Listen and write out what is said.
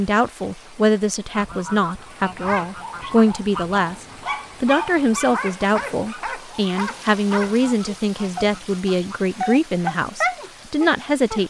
doubtful whether this attack was not, after all, going to be the last. The doctor himself was doubtful, and, having no reason to think his death would be a great grief in the house, did not hesitate